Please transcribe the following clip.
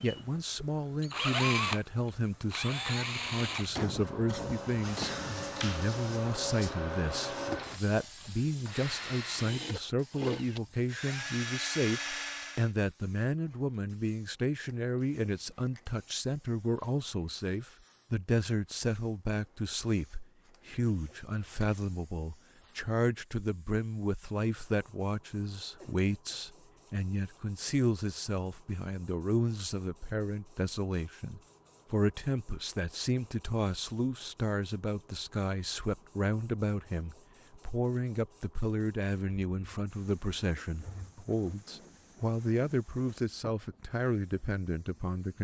Yet one small link remained that held him to some kind of consciousness of earthly things. He never lost sight of this, that, being just outside the circle of evocation, he was safe, and that the man and woman, being stationary in its untouched centre, were also safe. The desert settled back to sleep, huge, unfathomable, charged to the brim with life that watches, waits, and yet conceals itself behind the ruins of apparent desolation. For a tempest that seemed to toss loose stars about the sky swept round about him, pouring up the pillared avenue in front of the procession, holds, while the other proves itself entirely dependent upon the